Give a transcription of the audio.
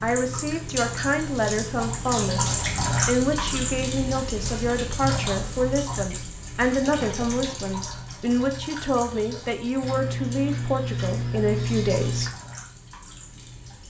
I received your kind letter from Falmouth, in which you gave me notice of your departure for Lisbon, and another from Lisbon, in which you told me that you were to leave Portugal in a few days.